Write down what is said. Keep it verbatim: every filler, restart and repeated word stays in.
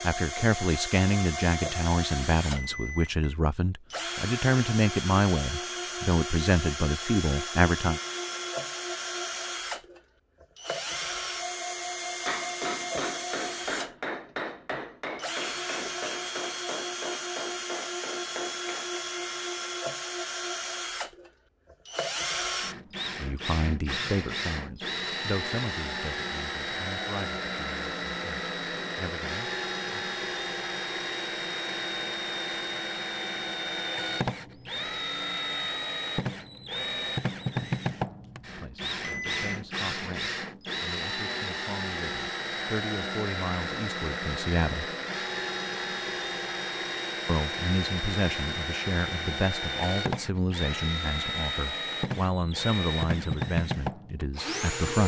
After carefully scanning the jagged towers and battlements with which it is roughened, I determined to make it my way, though it presented but a feeble advertisement. You find these favorite thorns, though some of these desert planters are thriving. Nevertheless, places the famous Hawk Ranch on the upper Snoqualmie River, thirty or forty miles eastward from Seattle, and is in possession of a share of the best of all that civilization has to offer, while on some of the lines of advancement it is at the front.